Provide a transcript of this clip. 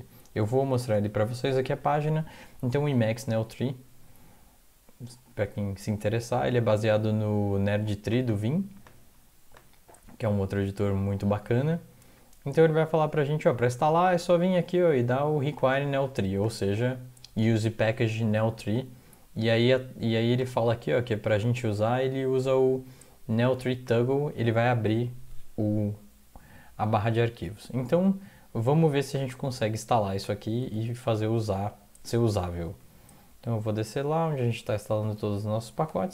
Eu vou mostrar ele para vocês aqui a página. Então o Emacs Neo 3, para quem se interessar, ele é baseado no Nerd 3 do Vim, que é um outro editor muito bacana. Então ele vai falar pra gente, ó, para instalar é só vir aqui, ó, e dar o require Neo 3, ou seja, use package Neo 3. E aí ele fala aqui, ó, que pra gente usar, ele usa o Neo 3 Toggle, ele vai abrir a barra de arquivos. Então vamos ver se a gente consegue instalar isso aqui e fazer ser usável. Então eu vou descer lá onde a gente está instalando todos os nossos pacotes.